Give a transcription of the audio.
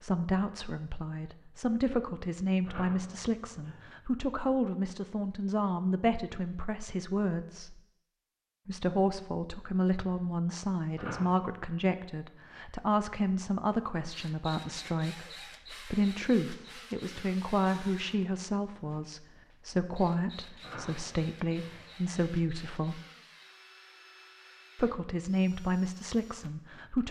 Some doubts were implied, some difficulties named by Mr. Slickson, who took hold of Mr. Thornton's arm the better to impress his words. Mr. Horsfall took him a little on one side, as Margaret conjectured, to ask him some other question about the strike, but in truth it was to inquire who she herself was, so quiet, so stately, and so beautiful. Difficulties named by Mr. Slickson, who